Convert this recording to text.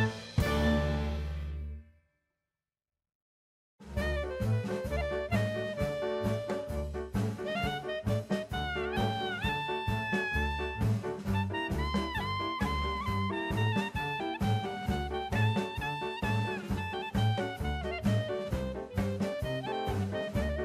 (no speech)